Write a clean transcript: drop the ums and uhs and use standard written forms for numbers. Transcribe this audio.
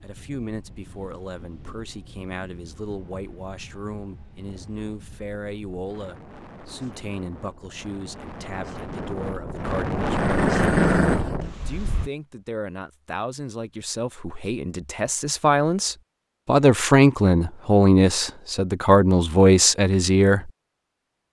At a few minutes before 11, Percy came out of his little whitewashed room in his new fair aiuola, soutane and buckle shoes, and tapped at the door of the Cardinal's. Do you think that there are not thousands like yourself who hate and detest this violence? Father Franklin, Holiness, said the Cardinal's voice at his ear.